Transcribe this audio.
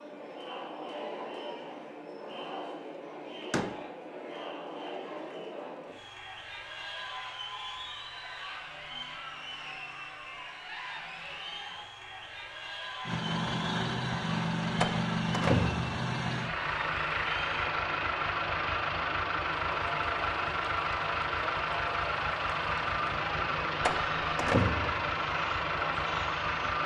(no speech)